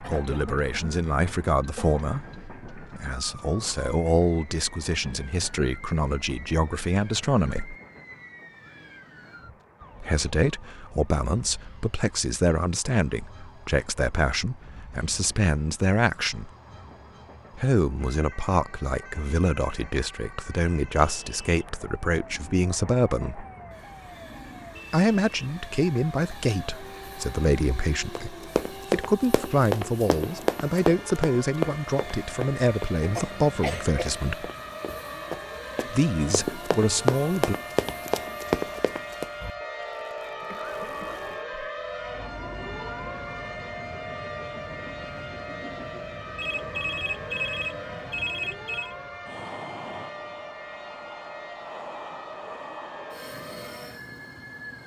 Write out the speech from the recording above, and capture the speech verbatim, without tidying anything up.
All deliberations in life regard the former, as also all disquisitions in history, chronology, geography, and astronomy. Hesitate or balance perplexes their understanding, checks their passion, and suspends their action. Home was in a park-like, villa-dotted district that only just escaped the reproach of being suburban. "I imagined came in by the gate," said the lady impatiently. "It couldn't climb the walls, and I don't suppose anyone dropped it from an aeroplane as a Bovril advertisement." These were a small...